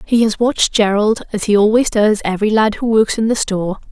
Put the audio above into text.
He has watched Gerald, as he always does every lad who works in the store,